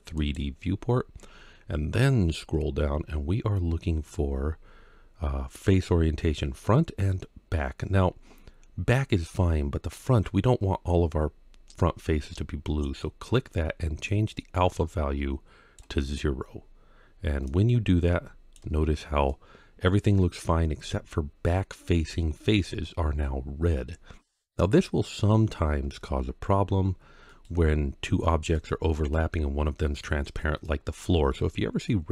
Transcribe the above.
3D viewport, and then scroll down, and we are looking for face orientation, front and back. Now, back is fine, but the front, we don't want all of our front faces to be blue. So click that and change the alpha value to 0. And when you do that, notice how everything looks fine except for back-facing faces are now red. Now this will sometimes cause a problem when two objects are overlapping and one of them is transparent, like the floor. So if you ever see